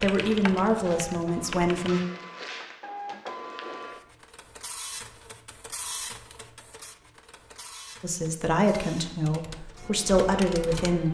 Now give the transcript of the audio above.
There were even marvelous moments when, from that I had come to know, were still utterly within